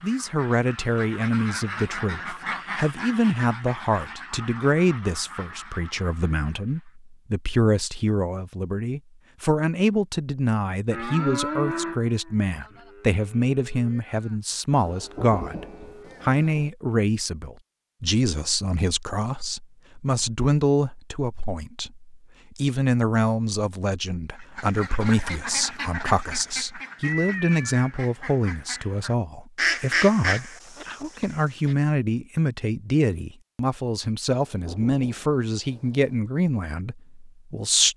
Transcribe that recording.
These hereditary enemies of the truth have even had the heart to degrade this first preacher of the mountain, the purest hero of liberty, for unable to deny that he was earth's greatest man. They have made of him heaven's smallest god. Haine reisebil. Jesus on his cross must dwindle to a point, even in the realms of legend under Prometheus on Caucasus. He lived an example of holiness to us all. If God, how can our humanity imitate deity? Muffles himself in as many furs as he can get in Greenland, will